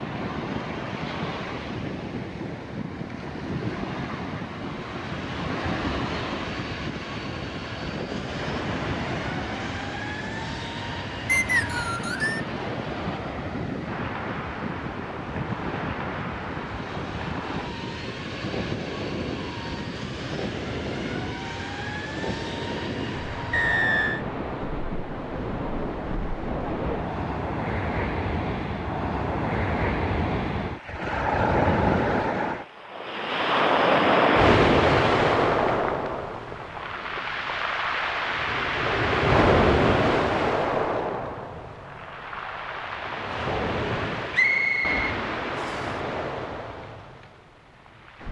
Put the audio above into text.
(no speech)